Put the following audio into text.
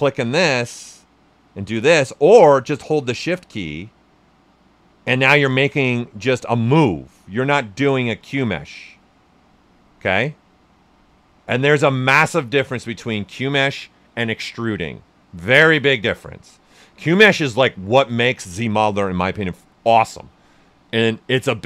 clicking this and do this, or just hold the shift key and now you're making just a move. You're not doing a Q mesh. Okay? And there's a massive difference between Q mesh and extruding. Very big difference. Q mesh is like what makes Z Modeler, in my opinion, awesome. And it's a